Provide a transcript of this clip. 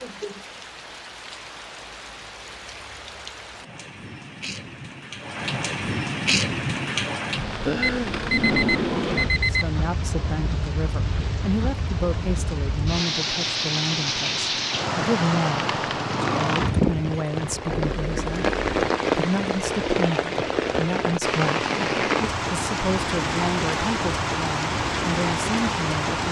On the opposite bank of the river, and he left the boat hastily the moment it touched the landing place. I didn't know, turning away and speaking to his head. But not once dependent, and not once black. It was supposed to have landed or attempted to land, and there seemed to me that he